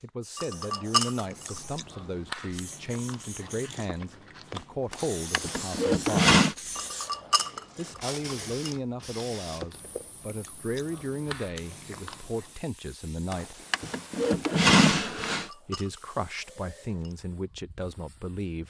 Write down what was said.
It was said that during the night the stumps of those trees changed into great hands and caught hold of the passers-by. This alley was lonely enough at all hours, but if dreary during the day, it was portentous in the night. It is crushed by things in which it does not believe.